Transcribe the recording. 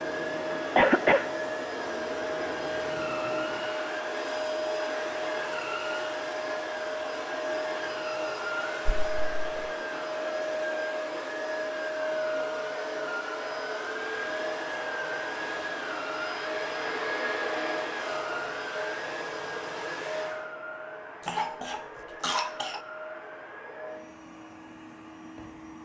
(no speech)